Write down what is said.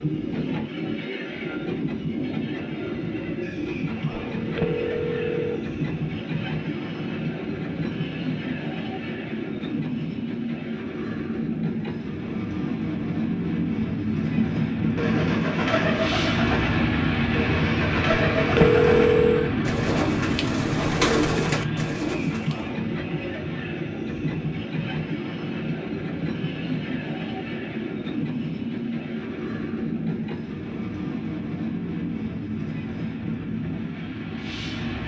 (no speech)